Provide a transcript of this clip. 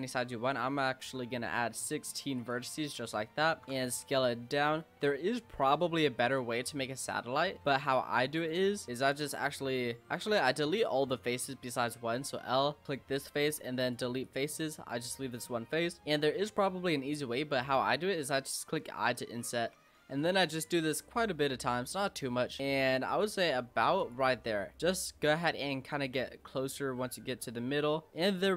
side to 1, I'm actually going to add 16 vertices just like that and scale it down. There is probably a better way to make a satellite, but how I do it is I just actually I delete all the faces besides one. So L, click this face and then delete faces. I just leave this one face, and there is probably an easy way, but how I do it is I just click I to inset. And then I just do this quite a bit of times, not too much. And I would say about right there. Just go ahead and kind of get closer once you get to the middle. And there